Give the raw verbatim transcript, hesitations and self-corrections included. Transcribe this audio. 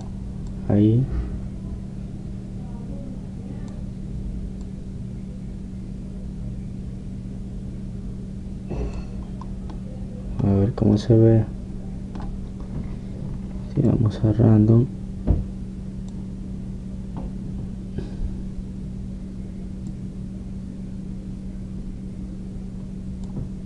ហើយa ver cómo se ve si vamos a random.